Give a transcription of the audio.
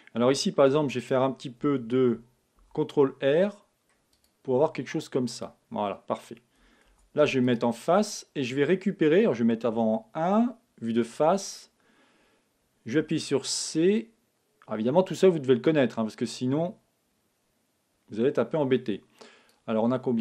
Alors ici, par exemple, je vais faire un petit peu de CTRL-R pour avoir quelque chose comme ça. Voilà, parfait. Là, je vais mettre en face et je vais récupérer. Alors, je vais mettre avant 1, vue de face. Je vais appuyer sur C. Alors, évidemment, tout ça, vous devez le connaître, hein, parce que sinon, vous allez être un peu embêté. Alors, on a combien ?